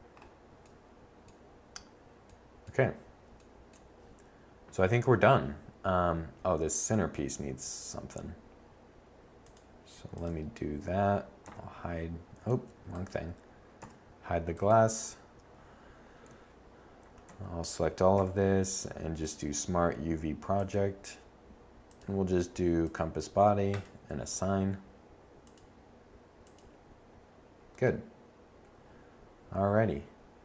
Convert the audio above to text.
Okay. So I think we're done. Oh, this centerpiece needs something. So let me do that. I'll hide, oh, wrong thing. Hide the glass. I'll select all of this and just do Smart UV Project. And we'll just do compass body and assign. Good. Alrighty.